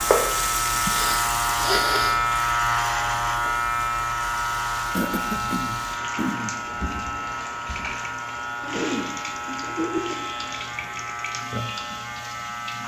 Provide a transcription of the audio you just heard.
(no speech)